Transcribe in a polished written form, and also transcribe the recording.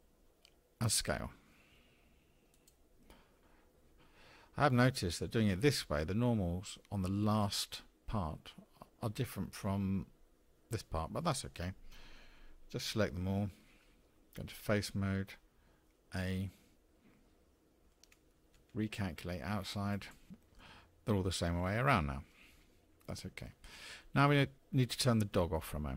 a scale. I have noticed that doing it this way, the normals on the last part are different from this part, but that's okay. Just select them all, go to face mode, recalculate outside. They're all the same way around now. That's okay. Now we need to turn the dog off for a moment.